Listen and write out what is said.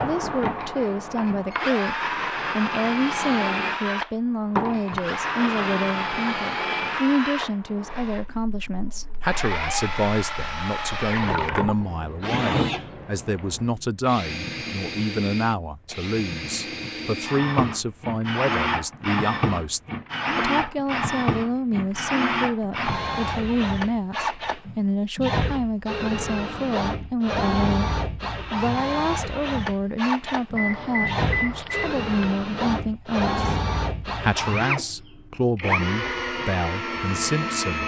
This work, too, is done by the crew; and every sailor who has been long voyages is a little acquainted, in addition to his other accomplishments. Hatteras advised them not to go more than a mile away, as there was not a day, nor even an hour, to lose, for 3 months of fine weather was the utmost. The topgallant sail below me was soon clewed up, with her rigging and masts, and in a short time I got my sail furled, and went below. But I lost overboard a new tarpaulin hat, which troubled me more than anything else. Hatteras, Clawbonny, Bell, and Simpson